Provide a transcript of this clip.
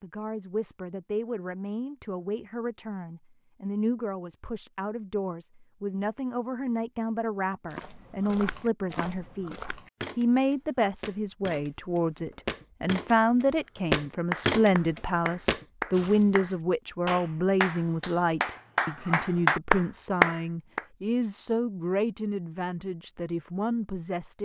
The guards whispered that they would remain to await her return, and the new girl was pushed out of doors with nothing over her nightgown but a wrapper and only slippers on her feet. He made the best of his way towards it, and found that it came from a splendid palace, the windows of which were all blazing with light. Continued the prince, sighing, "is so great an advantage that if one possessed